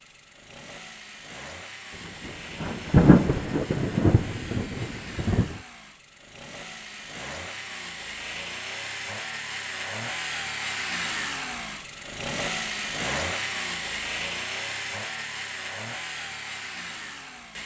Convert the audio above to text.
(no speech)